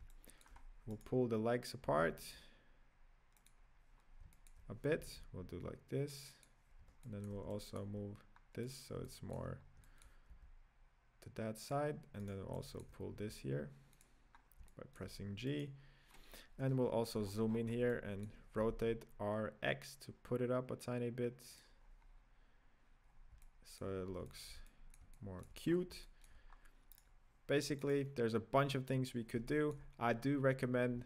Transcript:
We'll pull the legs apart a bit. We'll do like this, and then we'll also move this so it's more to that side, and then we'll also pull this here by pressing G, and we'll also zoom in here and rotate our X to put it up a tiny bit so it looks more cute. Basically, there's a bunch of things we could do. I do recommend